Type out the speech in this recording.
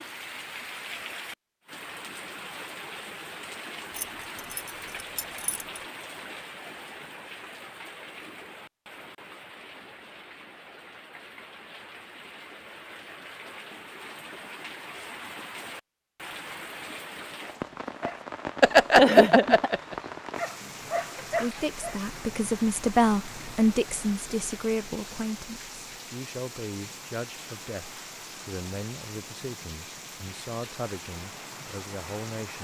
We fixed that because of Mr. Bell and Dixon's disagreeable acquaintance. You shall be judge of death to the men of the proceedings, and Sar Tubbington over the whole nation.